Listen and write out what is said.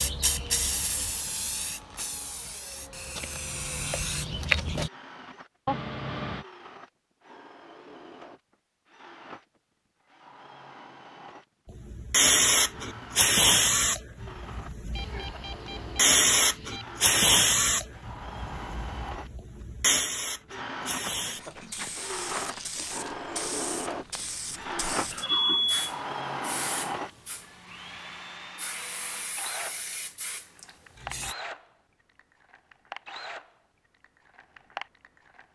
(no speech)